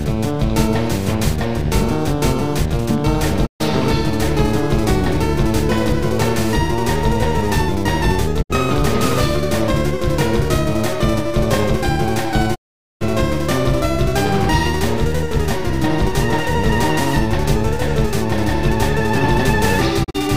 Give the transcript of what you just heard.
(no speech)